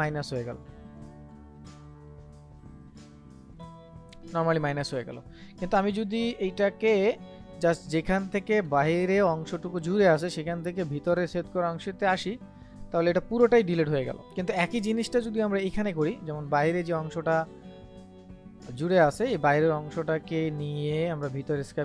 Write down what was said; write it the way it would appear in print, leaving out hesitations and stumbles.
Minus হয়ে গেল, normally minus হয়ে গেল। কিন্তু আমি যদি এইটাকে জাস্ট যেখান থেকে বাইরে অংশটুকু জুড়ে আসে সেখান থেকে ভিতরে সেট করা অংশতে আসি, তাহলে এটা পুরোটাই ডিলিট হয়ে গেল। কিন্তু একই জিনিসটা যদি আমরা এখানে করি, যেমন বাইরে যে অংশটা জুড়ে আছে এই বাইরের অংশটাকে নিয়ে আমরা ভিতরে